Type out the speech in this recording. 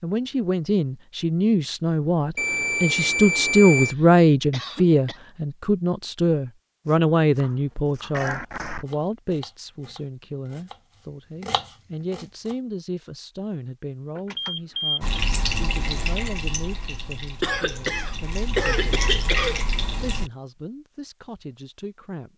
And when she went in, she knew Snow White, and she stood still with rage and fear, and could not stir. Run away then, you poor child. The wild beasts will soon kill her, thought he, and yet it seemed as if a stone had been rolled from his heart, since it was no longer needful for him to kill her. And then said, "Listen, husband, this cottage is too cramped.